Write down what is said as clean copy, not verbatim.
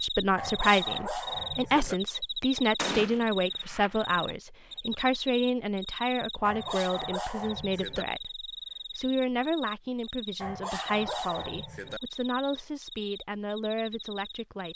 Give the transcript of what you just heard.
but not surprising. In essence, these nets stayed in our wake for several hours, incarcerating an entire aquatic world in prisons made of thread. So we were never lacking in provisions of the highest quality, which the Nautilus's speed and the allure of its electric light